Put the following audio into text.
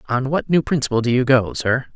On what new principle do you go, sir?